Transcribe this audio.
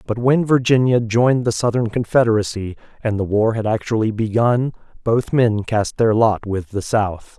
But when Virginia joined the Southern Confederacy and the war had actually begun, both men cast their lot with the South.